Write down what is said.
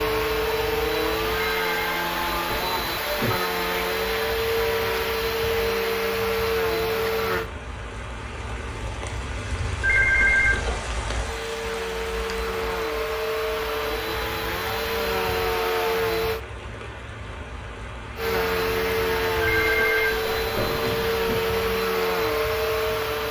(no speech)